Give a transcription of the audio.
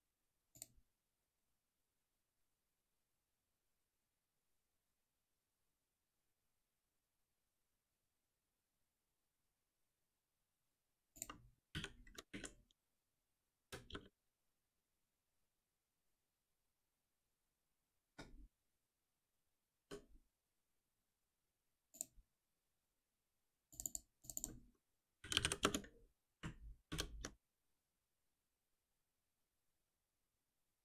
(no speech)